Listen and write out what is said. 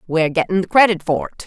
We're getting the credit for it.